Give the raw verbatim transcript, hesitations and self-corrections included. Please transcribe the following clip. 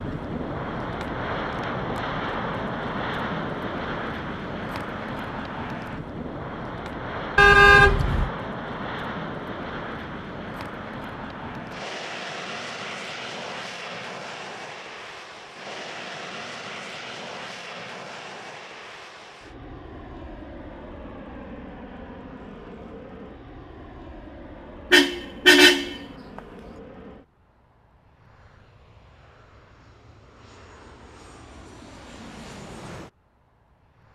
(no speech)